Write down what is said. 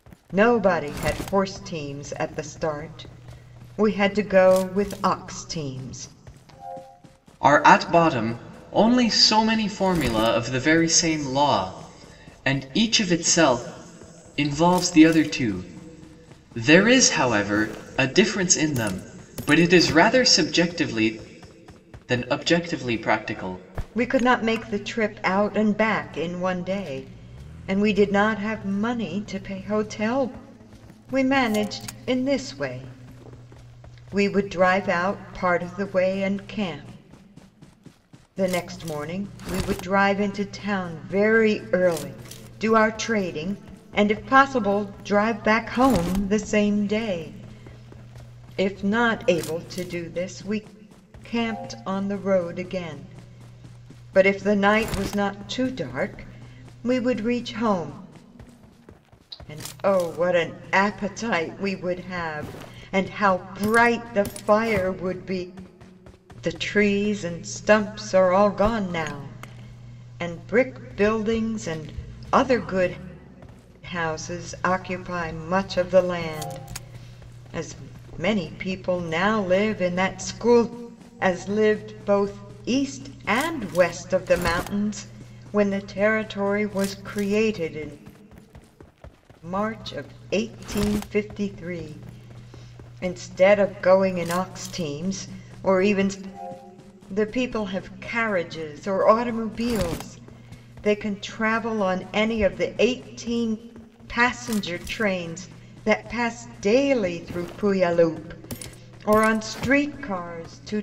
Nobody had horse teams at the start. We had to go with ox teams. Are at bottom only so many formula of the very same law, and each of itself involves the other two. There is, however, a difference in them, but it is rather subjectively than objectively practical. We could not make the trip out and back in one day, and we did not have money to pay hotel. We managed in this way. We would drive out part of the way and camp. The next morning, we would drive into town very early, do our trading, and if possible, drive back home the same day. If not able to do this, we camped on the road again. But if the night was not too dark, we would reach home. And oh, what an appetite we would have, and how bright the fire would be. The trees and stumps are all gone now, and brick buildings and other good houses occupy much of the land, as many people now live in that school as lived both east and west of the mountains when the territory was created in March of 1853. Instead of going in ox teams, or even the people have carriages or automobiles. They can travel on any of the 18 passenger trains that pass daily through Puyallup, or on streetcars to